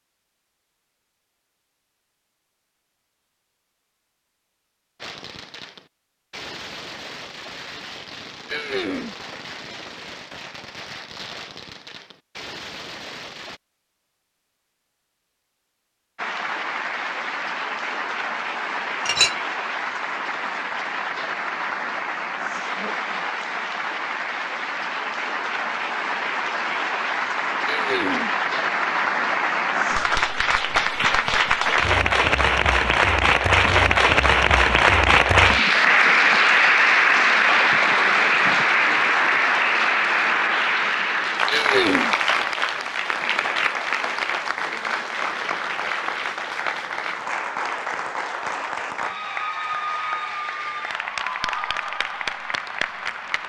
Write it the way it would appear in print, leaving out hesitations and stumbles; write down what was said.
(no speech)